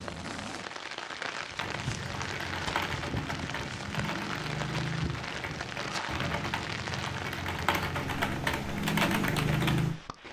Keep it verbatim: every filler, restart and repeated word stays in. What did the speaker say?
(no speech)